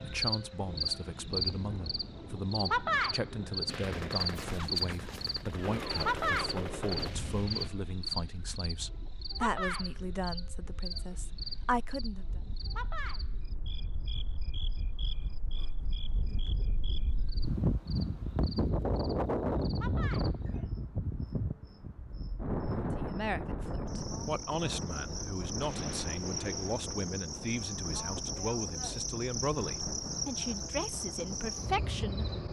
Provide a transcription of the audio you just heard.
A chance bomb must have exploded among them, for the mob checked until its dead and dying formed a wave, like a white cap would flow forward its foam of living fighting slaves. That was neatly done, said the princess. I couldn't have done it. The American flirt. What honest man who is not insane would take lost women and thieves into his house to dwell with him sisterly and brotherly? And she dresses in perfection.